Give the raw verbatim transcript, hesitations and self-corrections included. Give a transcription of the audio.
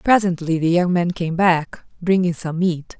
Presently the young man came back, bringing some meat.